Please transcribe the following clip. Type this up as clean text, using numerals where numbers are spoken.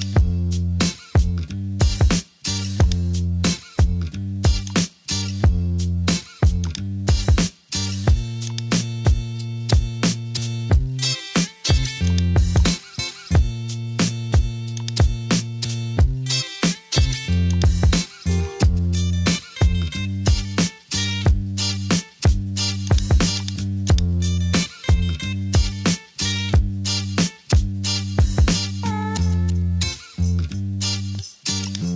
(no speech)